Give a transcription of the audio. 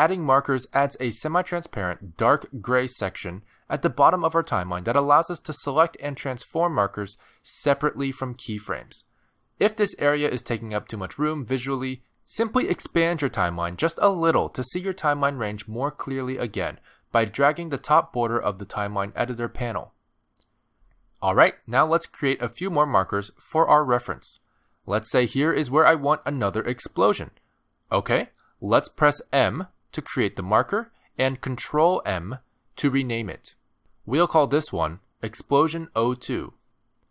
adding markers adds a semi-transparent dark gray section at the bottom of our timeline that allows us to select and transform markers separately from keyframes. If this area is taking up too much room visually, simply expand your timeline just a little to see your timeline range more clearly again by dragging the top border of the timeline editor panel. Alright, now let's create a few more markers for our reference. Let's say here is where I want another explosion. Okay, let's press M to create the marker and Control M to rename it. We'll call this one Explosion 02.